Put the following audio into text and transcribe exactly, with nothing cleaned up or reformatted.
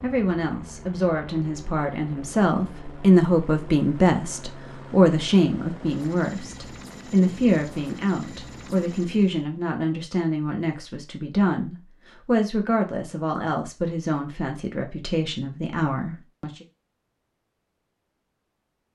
Everyone else, absorbed in his part and himself, in the hope of being best, or the shame of being worst, in the fear of being out, or the confusion of not understanding what next was to be done, was regardless of all else but his own fancied reputation of the hour.